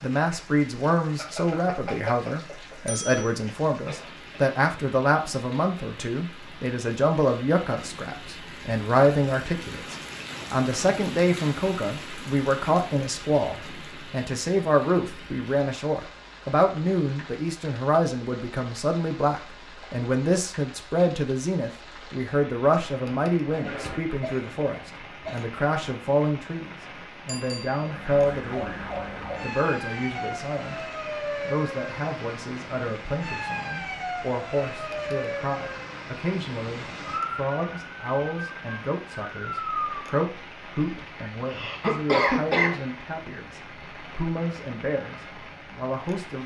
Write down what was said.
The mass breeds worms so rapidly, however, as Edwards informed us, that after the lapse of a month or two, it is a jumble of yucca scraps and writhing articulates. On the second day from Coca, we were caught in a squall, and to save our roof, we ran ashore. About noon, the eastern horizon would become suddenly black, and when this had spread to the zenith, we heard the rush of a mighty wind sweeping through the forest, and the crash of falling trees, and then down fell the wind. The birds are usually silent. Those that have voices utter a plaintive song, or a hoarse, shrill cry. Occasionally, frogs, owls, and goat-suckers croak, hoot, and wail. Tigers and tapirs, pumas and bears, while a host of